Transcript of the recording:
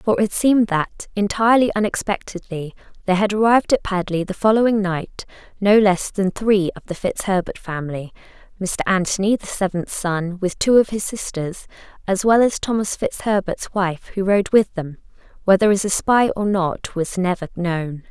for it seemed that, entirely unexpectedly, there had arrived at Padley the following night no less than 3 of the Fitzherbert family, Mr. Anthony, the 7th son, with 2 of his sisters, as well as Thomas Fitzherbert's wife, who rode with them. Whether as a spy or not was never known.